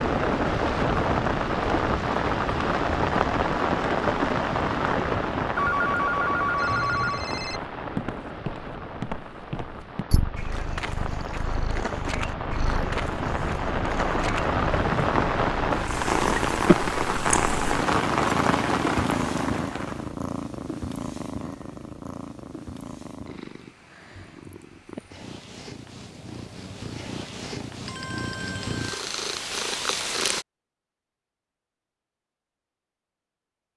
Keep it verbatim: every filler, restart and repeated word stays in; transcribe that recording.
(no speech)